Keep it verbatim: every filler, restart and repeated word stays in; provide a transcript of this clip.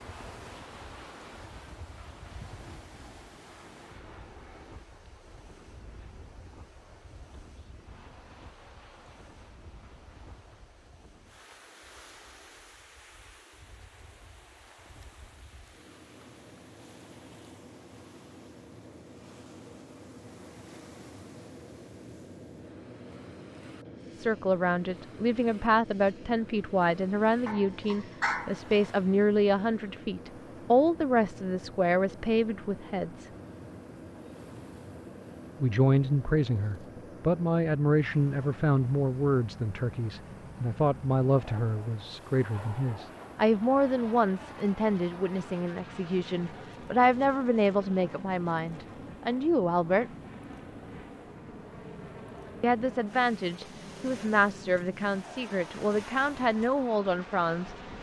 Circle around it, leaving a path about ten feet wide and around the guillotine a space of nearly a hundred feet. All the rest of the square was paved with heads. We joined in praising her, but my admiration ever found more words than Turkey's, and I thought my love to her was greater than his. I have more than once intended witnessing an execution, but I have never been able to make up my mind. And you, Albert? He had this advantage. He was master of the Count's secret, while the Count had no hold on Franz,